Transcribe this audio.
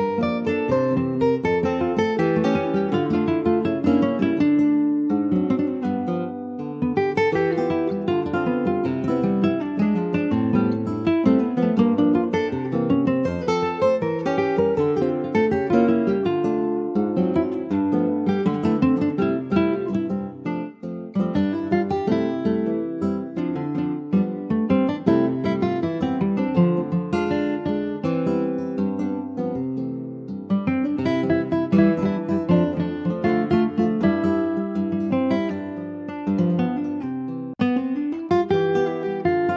(no speech)